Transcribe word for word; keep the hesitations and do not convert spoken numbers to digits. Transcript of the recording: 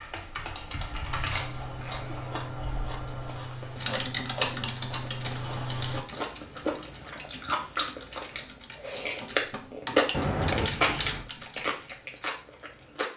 (no speech)